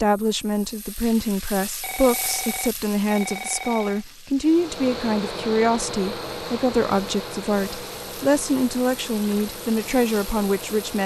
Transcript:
establishment of the printing press, books, except in the hands of the scholar, continued to be a kind of curiosity, like other objects of art, less an intellectual need than a treasure upon which rich men